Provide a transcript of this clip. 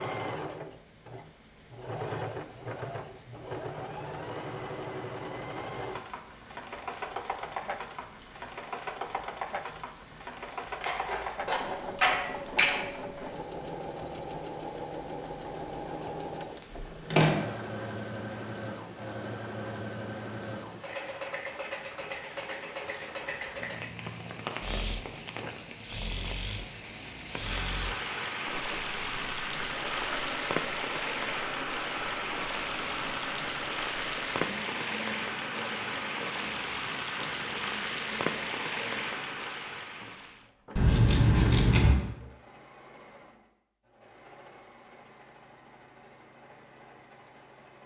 (no speech)